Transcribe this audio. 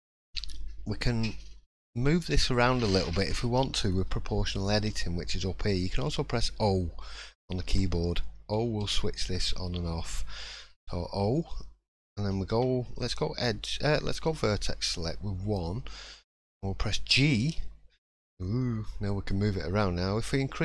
we can move this around a little bit if we want to with proportional editing, which is up here. You can also press O on the keyboard. O will switch this on and off. So O, and then we go, let's go edge, let's go vertex select with 1. We'll press G. Ooh, now we can move it around. Now if we increase